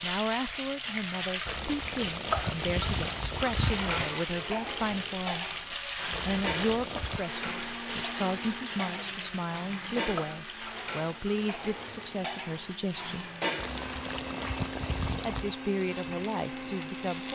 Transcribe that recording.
An hour afterward her mother peeped in, and there she was, scratching away with her black pinafore on, an absorbed expression which caused Mrs. March to smile and slip away, well pleased with the success of her suggestion. At this period of her life, to become